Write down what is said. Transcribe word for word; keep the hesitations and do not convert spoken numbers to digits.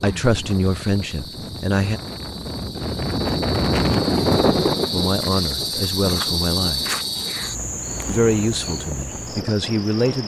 I trust in your friendship, and I have for my honor as well as for my life. Very useful to me, because he related